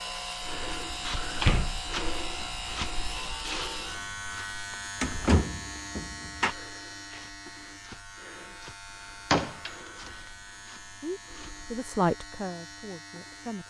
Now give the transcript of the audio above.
With a slight curve towards the extremity.